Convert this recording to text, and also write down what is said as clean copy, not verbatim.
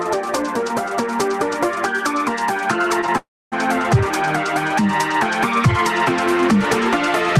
(no speech)